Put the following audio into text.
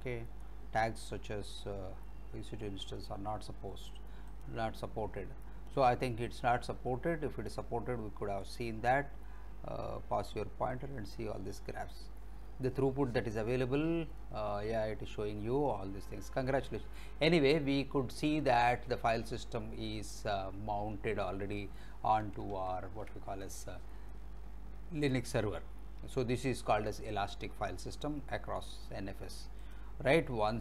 Okay, tags such as EC2 registers are not supported. So I think it's not supported. If it is supported, we could have seen that. Pass your pointer and see all these graphs. The throughput that is available, yeah, it is showing you all these things. Congratulations. Anyway, we could see that the file system is mounted already onto our what we call as Linux server. So this is called as elastic file system across NFS, right? Once